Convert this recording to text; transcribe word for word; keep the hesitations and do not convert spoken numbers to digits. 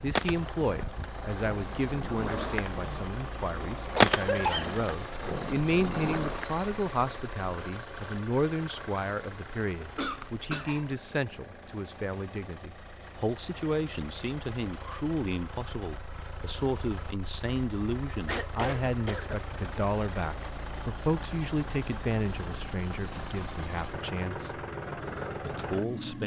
This he employed, as I was given to understand by some inquiries which I made on the road, in maintaining the prodigal hospitality of a northern squire of the period, which he deemed essential to his family dignity. Hull's situation seemed to him cruelly impossible, a sort of insane delusion. I hadn't expected a dollar back, for folks usually take advantage of a stranger if he gives them half a chance. A tall, spare